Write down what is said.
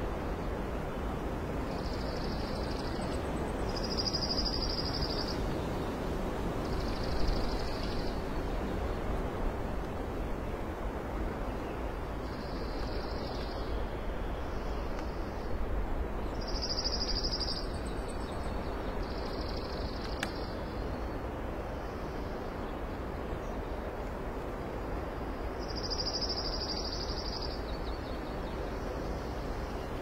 (no speech)